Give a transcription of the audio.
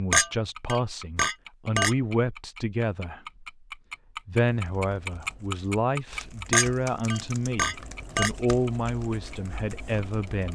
was just passing, and we wept together. Then, however, was life dearer unto me than all my wisdom had ever been.